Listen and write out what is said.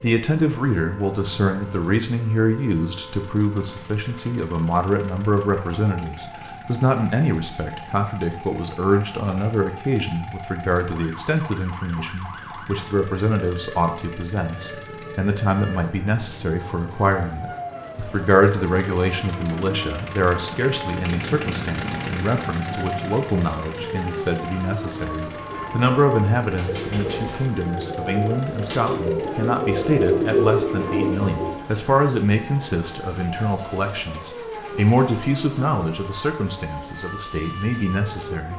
The attentive reader will discern that the reasoning here used to prove the sufficiency of a moderate number of representatives does not in any respect contradict what was urged on another occasion with regard to the extensive information which the representatives ought to possess, and the time that might be necessary for acquiring it. With regard to the regulation of the militia, there are scarcely any circumstances in reference to which local knowledge can be said to be necessary. The number of inhabitants in the two kingdoms of England and Scotland cannot be stated at less than 8 million. As far as it may consist of internal collections, a more diffusive knowledge of the circumstances of the state may be necessary.